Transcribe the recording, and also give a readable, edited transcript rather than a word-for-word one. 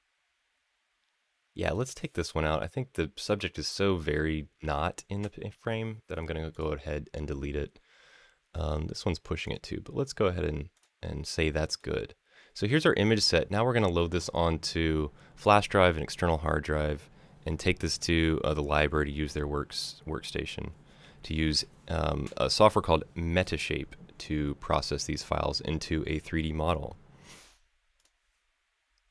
Yeah, let's take this one out. I think the subject is so very not in the frame that I'm going to go ahead and delete it. This one's pushing it too, but let's go ahead and say that's good. So here's our image set. Now we're going to load this onto flash drive and external hard drive and take this to the library to use their workstation, to use a software called Metashape to process these files into a 3D model.